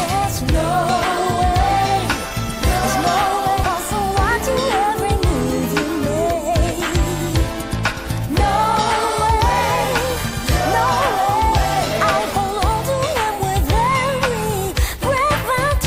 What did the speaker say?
(no speech)